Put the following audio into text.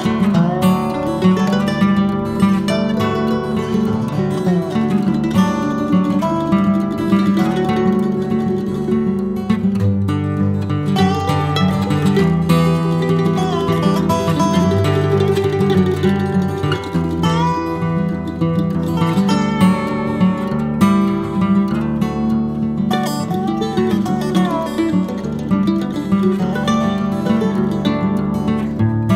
(no speech)